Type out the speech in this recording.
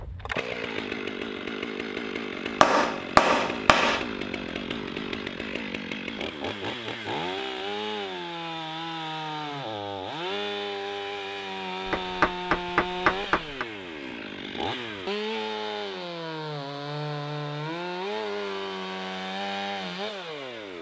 (no speech)